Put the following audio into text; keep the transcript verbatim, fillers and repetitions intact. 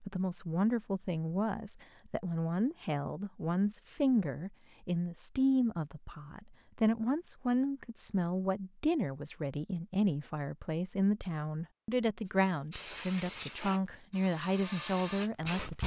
But the most wonderful thing was that when one held one's finger in the steam of the pot, then at once one could smell what dinner was ready in any fireplace in the town. He started at the ground, trimmed up the trunk near the height of the shoulder, and let the